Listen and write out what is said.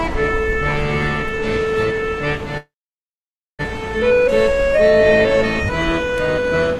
(no speech)